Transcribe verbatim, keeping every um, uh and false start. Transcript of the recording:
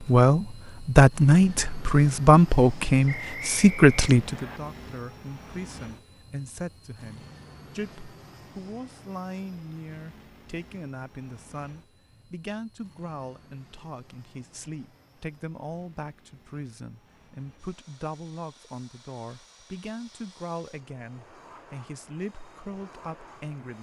Well, that night Prince Bumpo came secretly to the doctor in prison and said to him, Jip, who was lying near taking a nap in the sun, began to growl and talk in his sleep. Take them all back to prison and put double locks on the door. Began to growl again, and his lip curled up angrily.